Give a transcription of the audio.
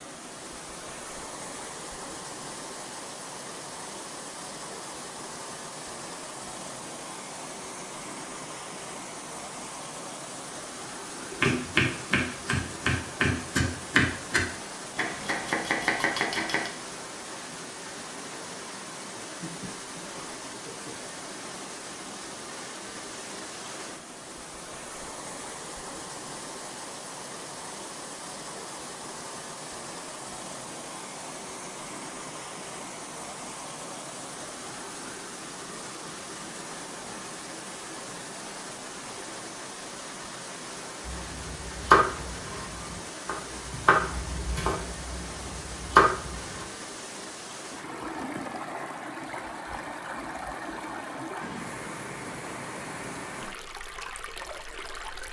(no speech)